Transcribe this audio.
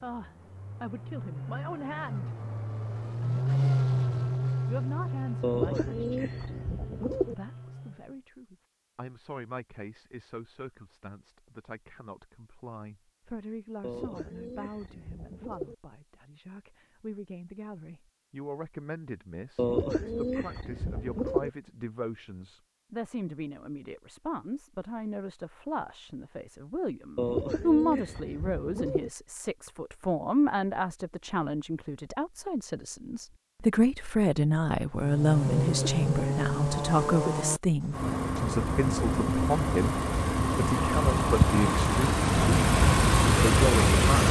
I would kill him with my own hand. You have not answered my question. That was the very truth. I am sorry my case is so circumstanced that I cannot comply. Frederic Larsan and I bowed to him, and followed by Daddy Jacques, we regained the gallery. You are recommended, miss, for the practice of your private devotions. There seemed to be no immediate response, but I noticed a flush in the face of William, who modestly rose in his 6-foot form and asked if the challenge included outside citizens. The great Fred and I were alone in his chamber now to talk over this thing. It was an insult upon him, but he cannot but be excused. The role of the man